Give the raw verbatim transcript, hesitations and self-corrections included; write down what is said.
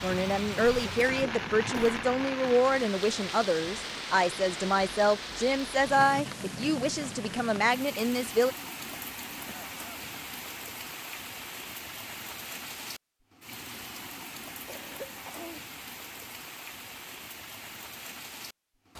Learning at an early period that virtue was its only reward and a wish in others, I says to myself, Jim, says I, if you wishes to become a magnet in this village...